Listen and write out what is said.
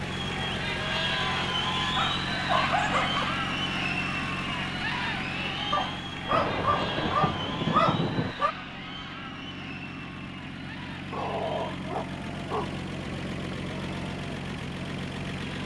(no speech)